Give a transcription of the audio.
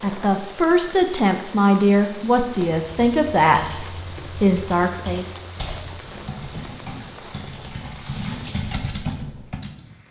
At the first attempt, my dear. What do you think of that? His dark face.